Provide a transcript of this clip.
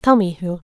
Tell me who.